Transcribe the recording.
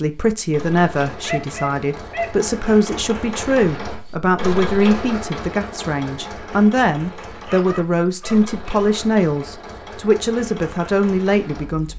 prettier than ever, she decided. But suppose it should be true about the withering heat of the gas range? And then there were the rose-tinted polished nails, to which Elizabeth had only lately begun to